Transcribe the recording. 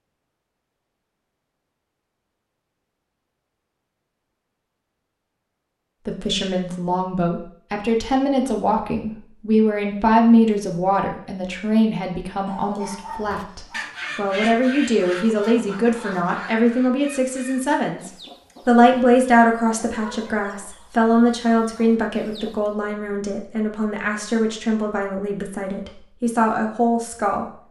The fisherman's longboat. After 10 minutes of walking, we were in 5 meters of water and the terrain had become almost flat. Well, whatever you do, if he's a lazy good-for-naught, everything will be at 6s and 7s. The light blazed out across the patch of grass, fell on the child's green bucket with the gold line round it, and upon the aster which trembled violently beside it. He saw a whole skull,